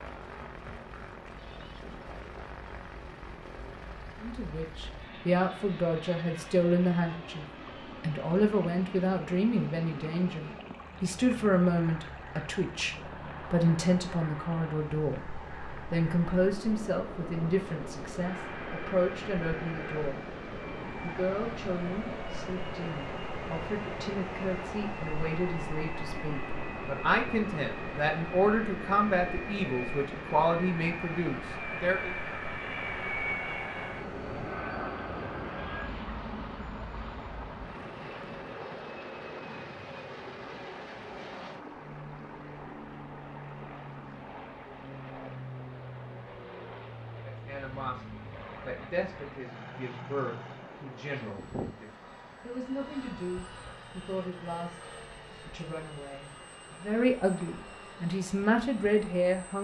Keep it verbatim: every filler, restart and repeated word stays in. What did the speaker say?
Into which the Artful Dodger had stolen the handkerchief, and Oliver went without dreaming of any danger. He stood for a moment, a twitch, but intent upon the corridor door, then composed himself with indifferent success, approached and opened the door. The girl, Cho-Yoon, slipped in, offered a timid curtsy, and awaited his leave to speak. But I contend that in order to combat the evils which equality may produce, there is... animosity, that despotism gives birth to general indifference. There was nothing to do, he thought at last, but to run away. Very ugly, and his matted red hair hung